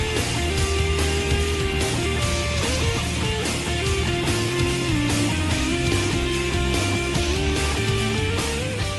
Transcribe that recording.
(no speech)